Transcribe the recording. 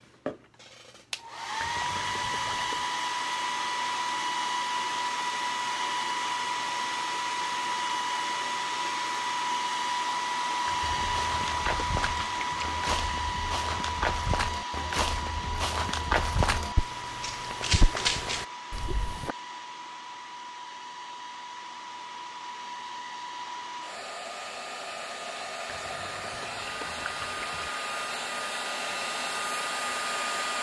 (no speech)